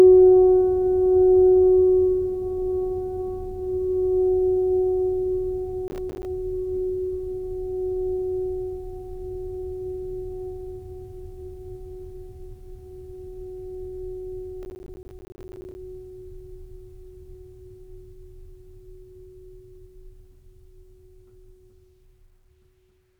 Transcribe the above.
(no speech)